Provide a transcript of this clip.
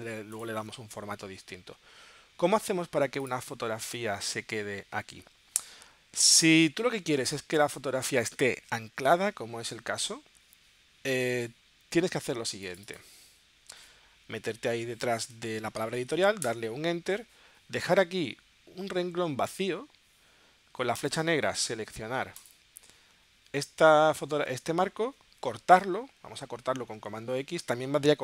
luego le damos un formato distinto. ¿Cómo hacemos para que una fotografía se quede aquí? Si tú lo que quieres es que la fotografía esté anclada, como es el caso, tienes que hacer lo siguiente. Meterte ahí detrás de la palabra editorial, darle un Enter, dejar aquí un renglón vacío, con la flecha negra seleccionar este marco, cortarlo, vamos a cortarlo con comando X, también valdría